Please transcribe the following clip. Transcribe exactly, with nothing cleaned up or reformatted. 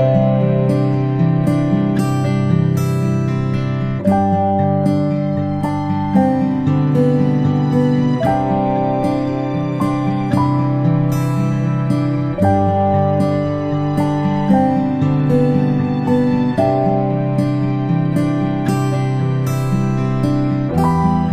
(no speech)